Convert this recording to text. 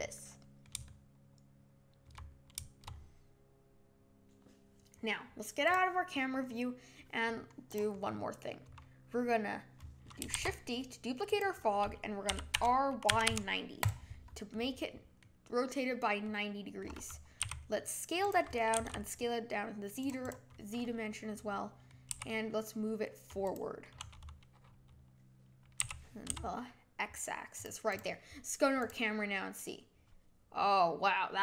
this. Now, let's get out of our camera view and do one more thing. We're gonna do Shift-D to duplicate our fog, and we're gonna RY90 to make it rotated by 90 degrees. Let's scale that down and scale it down in the Z dimension as well. And let's move it forward. And the X-axis right there. Let's go to our camera now and see. Oh, wow.